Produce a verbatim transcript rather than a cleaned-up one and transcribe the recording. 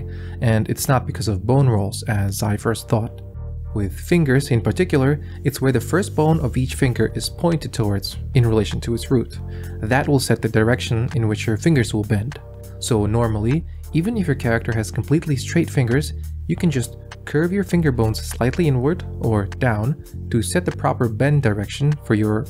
And it's not because of bone rolls, as I first thought. With fingers in particular, it's where the first bone of each finger is pointed towards in relation to its root. That will set the direction in which your fingers will bend. So normally, even if your character has completely straight fingers, you can just curve your finger bones slightly inward or down to set the proper bend direction for your